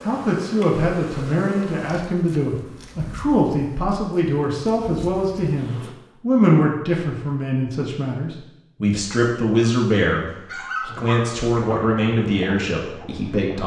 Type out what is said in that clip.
How could Sue have had the temerity to ask him to do it? A cruelty, possibly to herself as well as to him. Women were different from men in such matters. We've stripped the Whizzer bare. He glanced toward what remained of the airship. He begged